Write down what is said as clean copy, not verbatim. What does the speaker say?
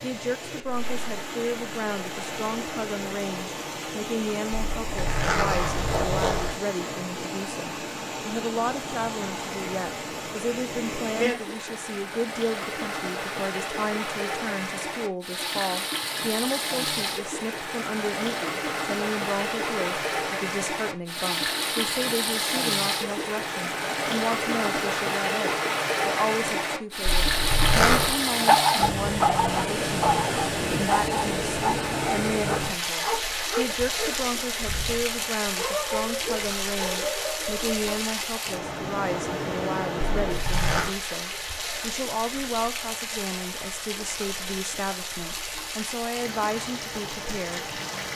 He had jerked the Bronco's head clear of the ground with a strong tug on the reins, making the animal helpless and wise until the lad was ready for him to do so. We have a lot of traveling to do yet, as it has been planned that we shall see a good deal of the country before it is time to return to school this fall. The animal's forefeet was snipped from under neatly, sending the Bronco to earth with a disheartening bump. They say they were shooting off in that direction, and want to know if they should ride out. They always have two favorites. 19 moments from one man and another and that is my sweet Henrietta Temple. He had jerked the Bronco's head clear of the ground with a strong tug on the reins, making the animal helpless to rise until the lad was ready for him to do so. We shall all be well cross-examined as to the state of the establishment, and so I advise you to be prepared.